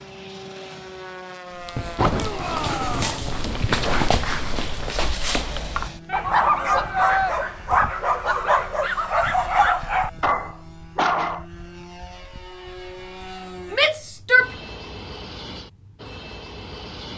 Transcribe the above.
Mr.